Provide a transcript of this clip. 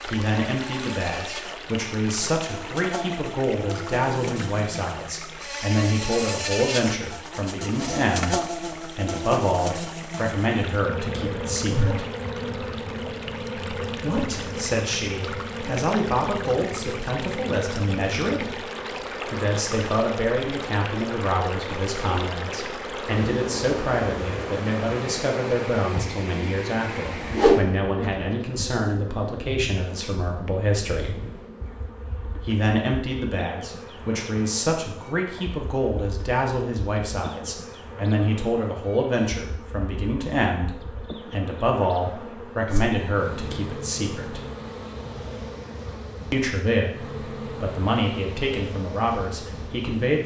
He then emptied the bags, which raised such a great heap of gold as dazzled his wife's eyes, and then he told her the whole adventure, from beginning to end, and, above all, recommended her to keep it secret. "What," said she, "has Ali Baba gold so plentiful as to measure it?" To this they thought of burying the captain of the robbers with his comrades, and did it so privately that nobody discovered their bones till many years after, when no one had any concern in the publication of this remarkable history. He then emptied the bags, which raised such a great heap of gold as dazzled his wife's eyes, and then he told her the whole adventure, from beginning to end, and, above all, recommended her to keep it secret. Future there, but the money he had taken from the robbers he conveyed